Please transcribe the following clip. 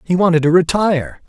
He wanted to retire.